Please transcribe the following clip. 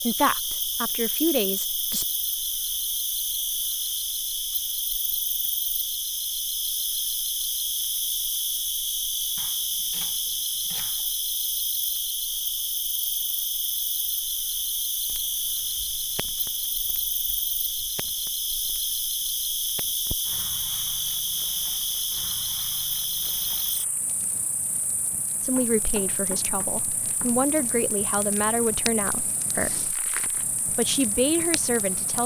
In fact, after a few days, repaid for his trouble, and wondered greatly how the matter would turn out for her. But she bade her servant to tell